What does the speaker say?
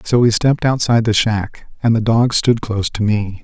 So we stepped outside the shack, and the dog stood close to me.